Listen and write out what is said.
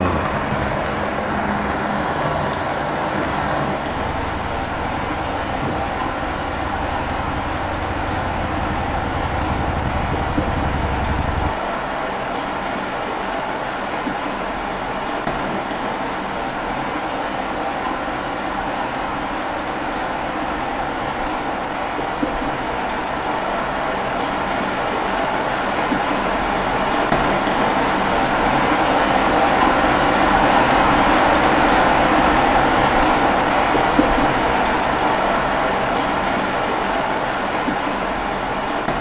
(no speech)